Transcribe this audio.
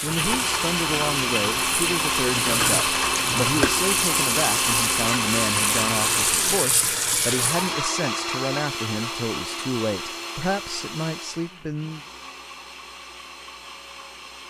When the beast thundered along the road, Peter the Third jumped up, but he was so taken aback when he found the man had gone off with his horse that he hadn't the sense to run after him till it was too late. Perhaps it might sleep in